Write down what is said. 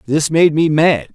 This made me mad.